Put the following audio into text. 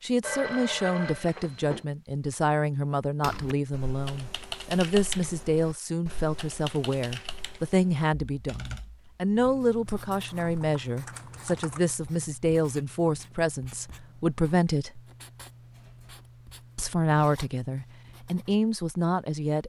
She had certainly shown defective judgment in desiring her mother not to leave them alone, and of this Mrs. Dale soon felt herself aware. The thing had to be done, and no little precautionary measure, such as this of Mrs. Dale's enforced presence, would prevent it. For an hour together, and Ames was not as yet